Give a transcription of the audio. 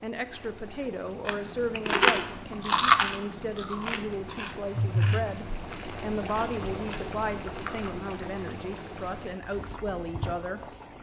An extra potato or a serving of rice can be eaten instead of the usual 2 slices of bread, and the body will be supplied with the same amount of energy. Prut and outswell each other.